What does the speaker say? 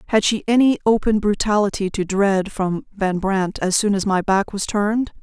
Had she any open brutality to dread from Van Brandt as soon as my back was turned?